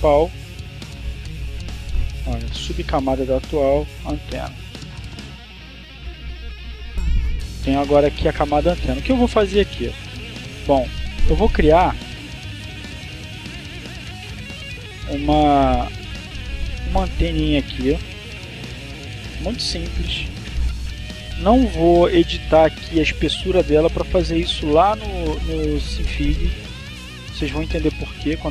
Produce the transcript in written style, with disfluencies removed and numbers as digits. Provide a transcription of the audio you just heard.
principal. Olha, subcamada da atual antena. Tenho agora aqui a camada antena. O que eu vou fazer aqui? Bom, eu vou criar uma anteninha aqui, muito simples. Não vou editar aqui a espessura dela para fazer isso lá no Synfig. Vocês vão entender por quê.